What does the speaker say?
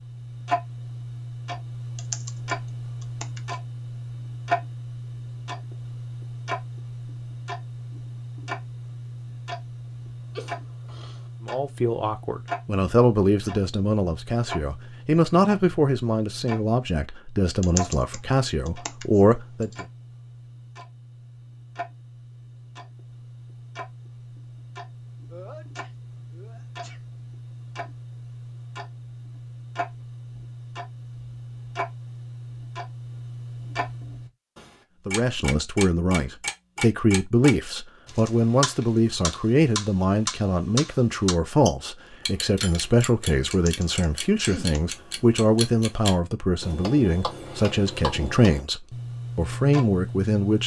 All feel awkward. When Othello believes that Desdemona loves Cassio, he must not have before his mind a single object, Desdemona's love for Cassio, or that... The rationalists were in the right. They create beliefs. But when once the beliefs are created, the mind cannot make them true or false, except in the special case where they concern future things which are within the power of the person believing, such as catching trains, or framework within which